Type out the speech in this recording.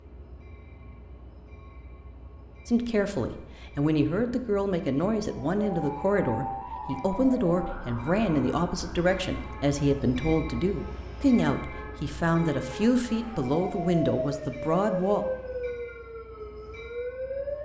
Listened carefully, and when he heard the girl make a noise at one end of the corridor, he opened the door and ran in the opposite direction, as he had been told to do. Looking out, he found that a few feet below the window was the broad wall.